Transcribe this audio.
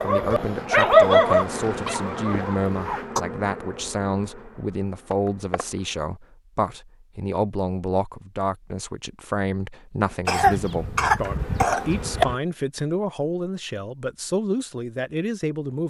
From the opened trapdoor came a sort of subdued murmur, like that which sounds within the folds of a seashell, but in the oblong block of darkness which it framed, nothing was visible. Each spine fits into a hole in the shell, but so loosely that it is able to move